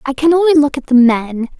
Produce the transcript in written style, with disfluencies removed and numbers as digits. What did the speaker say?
I can only look at the men.